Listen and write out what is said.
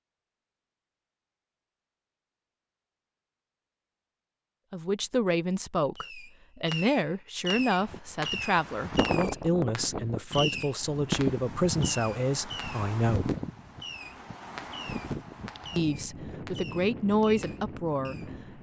of which the raven spoke. And there, sure enough, sat the traveller. What illness in the frightful solitude of a prison cell is, I know. With a great noise and uproar,